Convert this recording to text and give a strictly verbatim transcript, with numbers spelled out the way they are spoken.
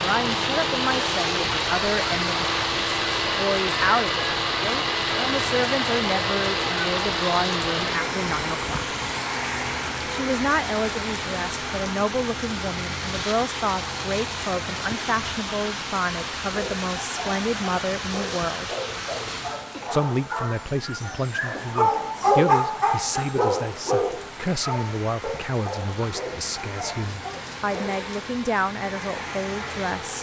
Ryan, shut up in my cell at the other end of the house. Boys out again, okay? And the servants are never near the drawing room after nine o'clock. She was not elegantly dressed, but a noble-looking woman, and the girls thought the great cloak and unfashionable bonnet covered the most splendid mother in the world. Some leaped from their places and plunged into the wood. The others they sabred as they sat, cursing them the while for cowards in a voice that was scarce human, cried Meg, looking down at her old dress.